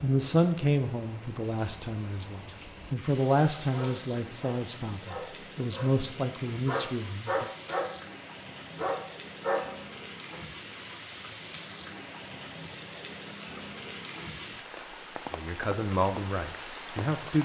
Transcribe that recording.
And the son came home for the last time in his life, and for the last time in his life saw his father, who was most likely in this room. Your cousin Malden writes, and how stupid